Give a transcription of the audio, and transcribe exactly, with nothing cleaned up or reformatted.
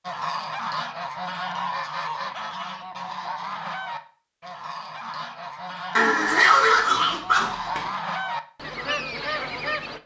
(no speech)